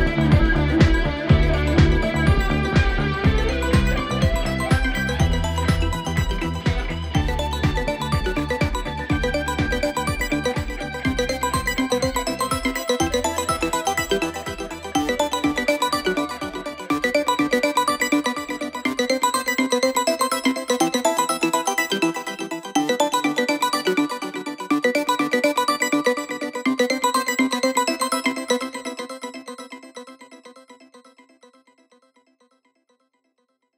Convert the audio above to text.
(no speech)